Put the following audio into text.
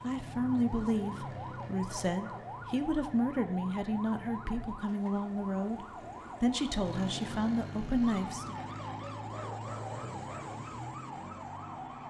I firmly believe, Ruth said, he would have murdered me had he not heard people coming along the road. Then she told how she found the open knives